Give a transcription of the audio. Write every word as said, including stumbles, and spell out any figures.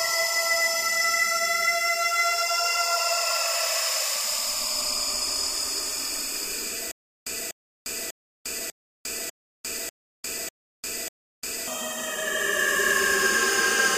(no speech)